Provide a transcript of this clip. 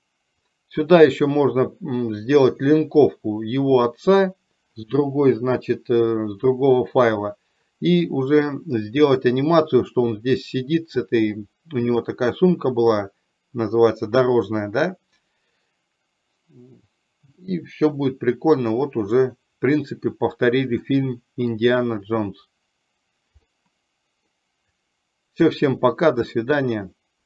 Сюда еще можно сделать линковку его отца с другой, значит, с другого файла. И уже сделать анимацию, что он здесь сидит с этой, у него такая сумка была, называется дорожная, да? И все будет прикольно. Вот уже, в принципе, повторили фильм «Индиана Джонс». Все, всем пока, до свидания.